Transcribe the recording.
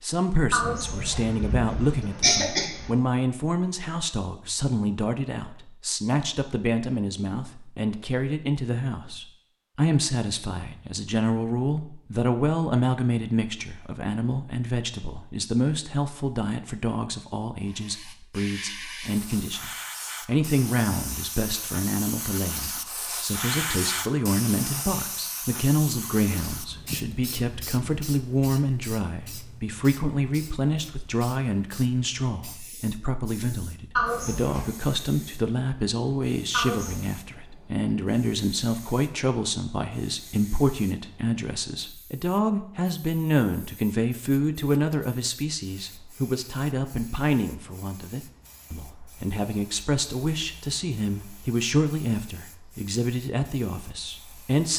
Some persons were standing about looking at the fight when my informant's house dog suddenly darted out, snatched up the bantam in his mouth, and carried it into the house. I am satisfied, as a general rule, that a well-amalgamated mixture of animal and vegetable is the most healthful diet for dogs of all ages, breeds, and conditions. Anything round is best for an animal to lay in, such as a tastefully ornamented box. The kennels of greyhounds should be kept comfortably warm and dry, be frequently replenished with dry and clean straw, and properly ventilated. The dog accustomed to the lap is always shivering after it, and renders himself quite troublesome by his importunate addresses. A dog has been known to convey food to another of his species who was tied up and pining for want of it, and having expressed a wish to see him, he was shortly after exhibited at the office, and